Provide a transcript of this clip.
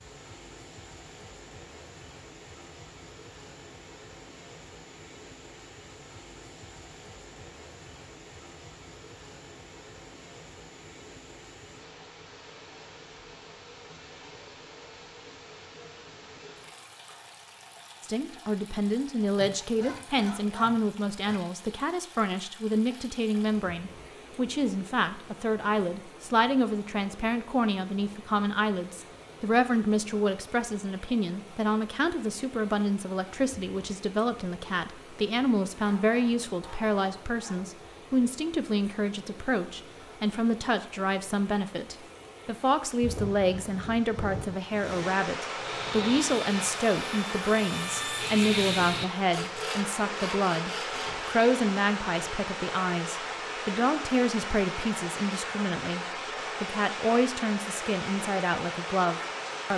Are dependent and ill-educated. Hence, in common with most animals, the cat is furnished with a nictitating membrane, which is, in fact, a third eyelid, sliding over the transparent cornea beneath the common eyelids. The Reverend Mr. Wood expresses an opinion that on account of the superabundance of electricity which is developed in the cat, the animal is found very useful to paralyzed persons, who instinctively encourage its approach, and from the touch derive some benefit. The fox leaves the legs and hinder parts of a hare or rabbit. The weasel and stoat eat the brains, and nibble about the head, and suck the blood. Crows and magpies peck at the eyes. The dog tears his prey to pieces indiscriminately. The cat always turns the skin inside out like a glove.